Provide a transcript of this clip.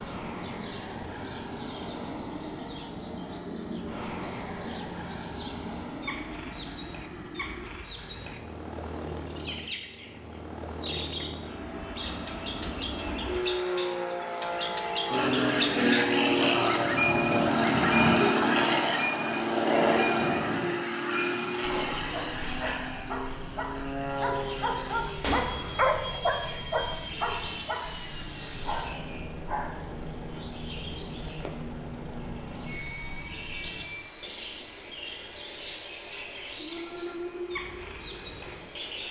(no speech)